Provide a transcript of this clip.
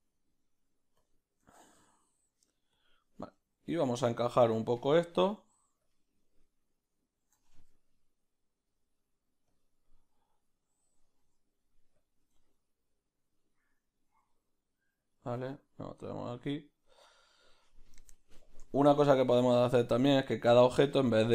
Vale. Y vamos a encajar un poco esto. Vale, lo tenemos aquí. Una cosa que podemos hacer también es que cada objeto, en vez de